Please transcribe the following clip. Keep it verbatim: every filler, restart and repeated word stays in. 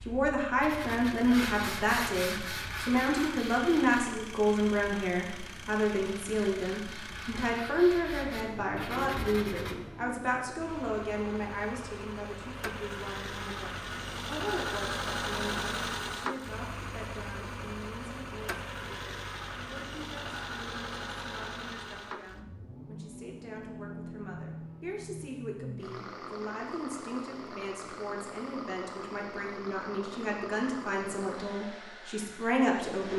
She wore the highest brown linen cap of that day, surmounting her lovely masses of golden brown hair, rather than concealing them, and tied firmly to her head by a broad blue ribbon. I was about to go below again when my eye was taken by the two figures lying on the bed. Although it was that she had dropped the bed down and the means of the old when she sat down to work with her mother. Curious to see who it could be, with a lively instinctive advance towards any event which might bring the monotony she had begun to find somewhat dull, she sprang up to open